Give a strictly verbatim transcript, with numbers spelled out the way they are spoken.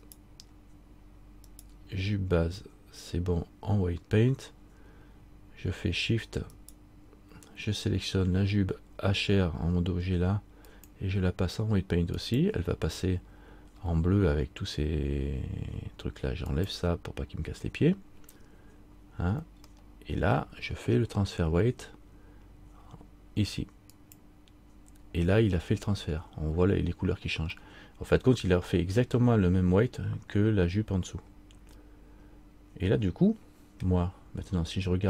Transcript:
jupe base, c'est bon en white paint. Je fais shift, je sélectionne la jupe H R en mode objet là et je la passe en white paint aussi. Elle va passer en bleu avec tous ces trucs là. J'enlève ça pour pas qu'il me casse les pieds, hein. Et là je fais le transfert white ici et là il a fait le transfert. On voit les, les couleurs qui changent. En fait compte il a fait exactement le même white que la jupe en dessous. Et là du coup moi maintenant si je regarde